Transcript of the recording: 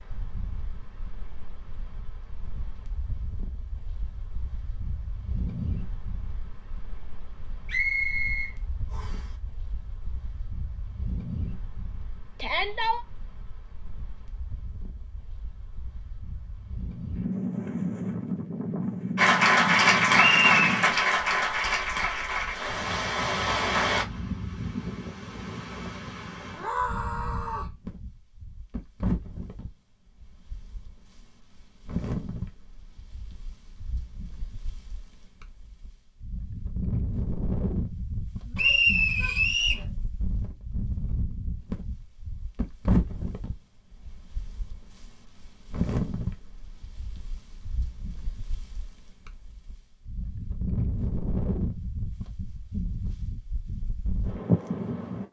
$10.